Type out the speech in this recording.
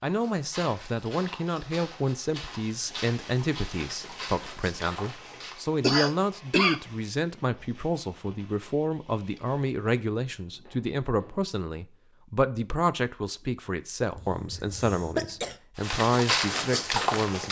"I know myself that one cannot help one's sympathies and antipathies," thought Prince Andrew, "so it will not do to present my proposal for the reform of the army regulations to the emperor personally, but the project will speak for itself. Forms and ceremonies, and prize the strict performance